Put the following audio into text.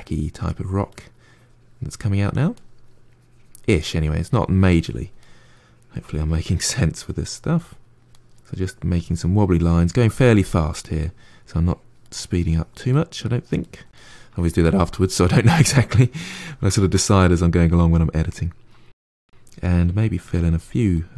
type of rock that's coming out now. Ish, anyway. It's not majorly. Hopefully I'm making sense with this stuff. So just making some wobbly lines, going fairly fast here, so I'm not speeding up too much, I don't think. I always do that afterwards, so I don't know exactly. But I sort of decide as I'm going along when I'm editing. And maybe fill in a few